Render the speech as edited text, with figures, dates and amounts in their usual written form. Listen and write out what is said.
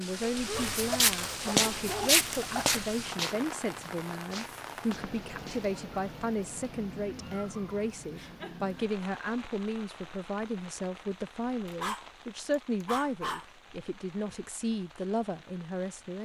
was only too glad to mark his grateful approbation of any sensible man who could be captivated by Fanny's second-rate airs and graces, by giving her ample means for providing herself with the finery which certainly rivalled, if it did not exceed, the lover in her estimation.